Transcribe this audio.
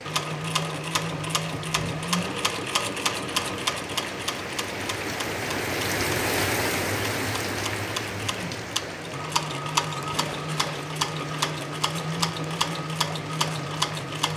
(no speech)